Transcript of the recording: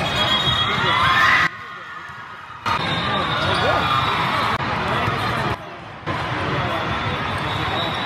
(no speech)